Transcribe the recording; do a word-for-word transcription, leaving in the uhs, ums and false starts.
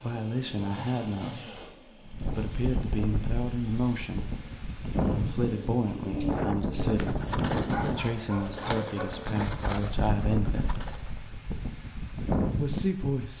violation I had not, but appeared to be impelled in motion, and flitted buoyantly out of the city, tracing the circuitous path by which I had entered it. With sepoys